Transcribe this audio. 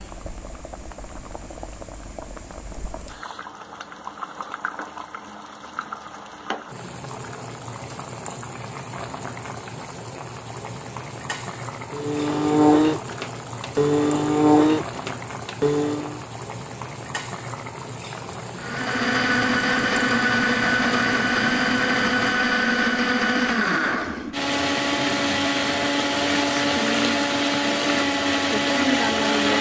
(no speech)